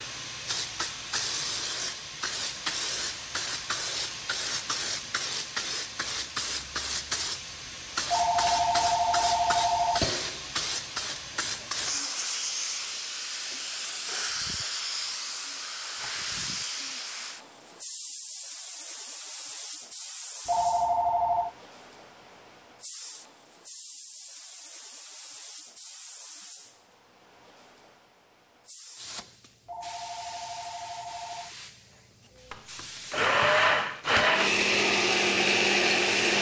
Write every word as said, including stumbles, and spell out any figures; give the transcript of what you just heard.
(no speech)